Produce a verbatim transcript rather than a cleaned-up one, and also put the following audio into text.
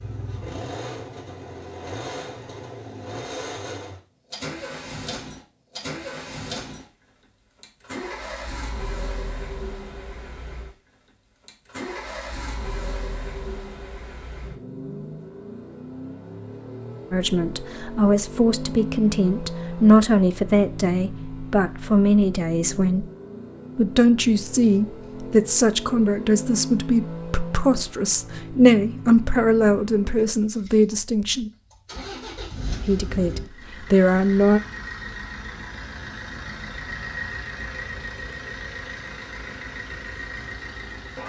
I was forced to be content, not only for that day, but for many days when... But don't you see that such conduct as this would be preposterous, nay, unparalleled in persons of their distinction? He declared, there are no...